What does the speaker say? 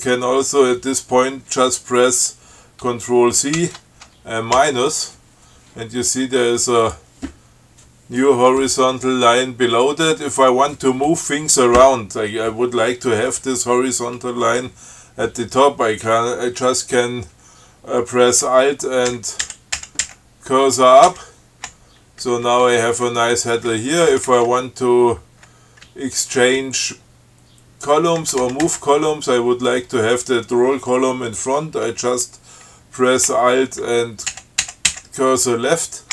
can also at this point just press Ctrl C and minus, and you see there is a new horizontal line below that. If I want to move things around, I would like to have this horizontal line at the top, I just can press Alt and cursor up. So now I have a nice header here. If I want to exchange columns or move columns, I would like to have the roll column in front. I just press Alt and cursor left.